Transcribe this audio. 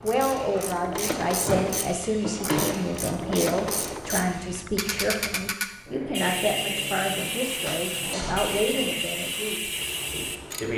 Well, old Rogers, I said, as soon as he came within hail, trying to speak cheerfully, you cannot get much farther this way without waiting a bit at least.